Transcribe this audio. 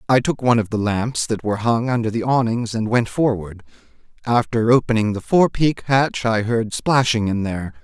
I took one of the lamps that were hung under the awnings and went forward. After opening the forepeak hatch, I heard splashing in there,